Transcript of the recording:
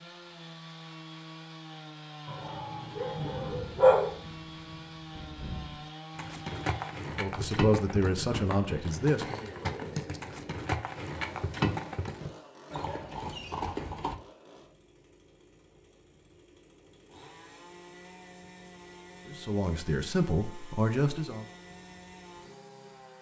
To suppose that there is such an object as this. So long as they are simple, are just as obvious.